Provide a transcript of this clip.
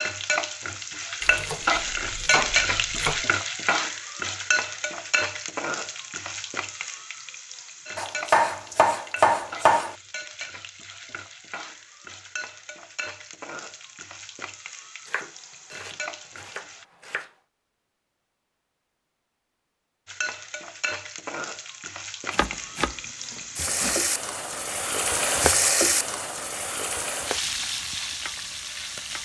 (no speech)